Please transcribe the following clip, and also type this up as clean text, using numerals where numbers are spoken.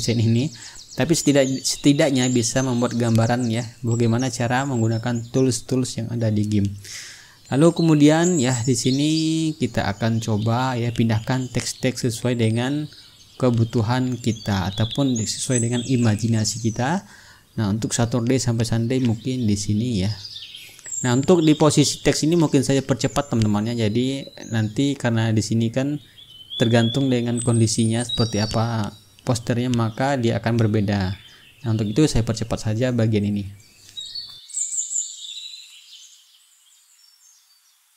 mesin ini, tapi setidaknya bisa membuat gambaran ya bagaimana cara menggunakan tools yang ada di game. Lalu kemudian ya di sini kita akan coba ya pindahkan teks-teks sesuai dengan kebutuhan kita ataupun sesuai dengan imajinasi kita. Nah, untuk Saturday sampai Sunday mungkin di sini ya. Nah, untuk di posisi teks ini mungkin saya percepat teman-teman ya. Jadi nanti karena di sini kan tergantung dengan kondisinya seperti apa posternya, maka dia akan berbeda. Nah, untuk itu saya percepat saja bagian ini.